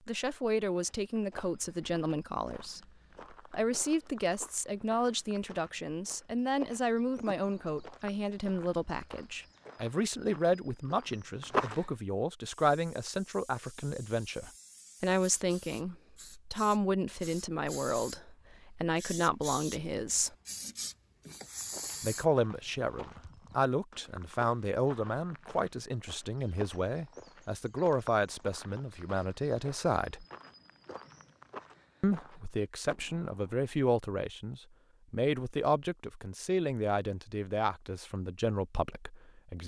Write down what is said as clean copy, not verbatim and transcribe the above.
The chef-waiter was taking the coats of the gentlemen callers. I received the guests, acknowledged the introductions, and then, as I removed my own coat, I handed him the little package. I have recently read with much interest a book of yours describing a Central African adventure. And I was thinking, Tom wouldn't fit into my world, and I could not belong to his. They call him Sharon. I looked and found the older man quite as interesting in his way as the glorified specimen of humanity at his side. With the exception of a very few alterations, made with the object of concealing the identity of the actors from the general public,